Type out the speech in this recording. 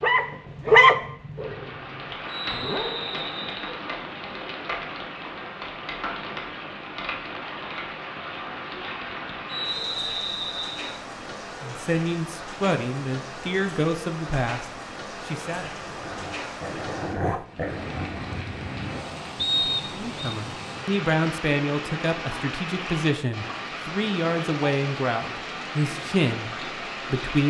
Sending spudding the dear ghosts of the past. She sat. Newcomer. The brown spaniel took up a strategic position 3 yards away and growled, his chin between